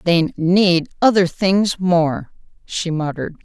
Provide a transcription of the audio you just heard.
They need other things more, she muttered.